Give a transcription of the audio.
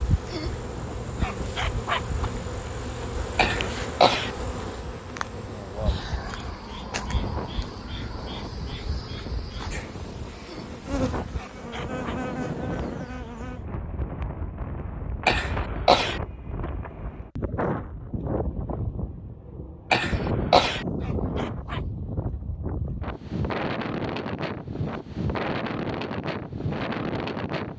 (no speech)